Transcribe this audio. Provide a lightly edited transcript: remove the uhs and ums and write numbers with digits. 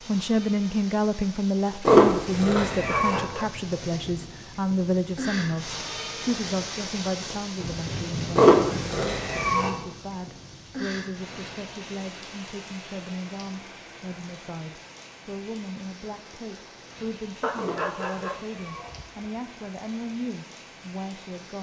When Sherbinin came galloping from the left flank with news that the French had captured the flèches and the village of Semenovsk, Kutuzov, guessing by the sounds of the battle the news was bad, rose as if to stretch his legs and taking Sherbinin's arm, led him aside. For a woman in a black coat who had been sitting there with her other clothing, and he asked whether anyone knew where she had gone.